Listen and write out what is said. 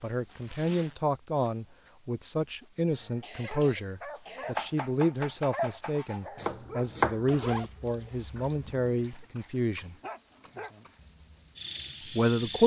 But her companion talked on with such innocent composure that she believed herself mistaken as to the reason for his momentary confusion. Whether the